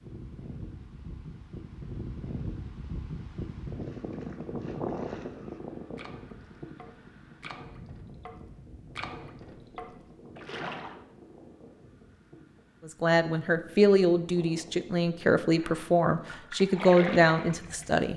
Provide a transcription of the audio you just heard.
Was glad when her filial duties gently and carefully performed, she could go down into the study.